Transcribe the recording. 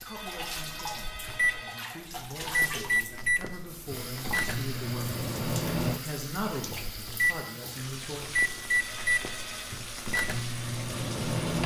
Population increased more rapidly than ever before in the history of the world. It has not evolved into progress in resources.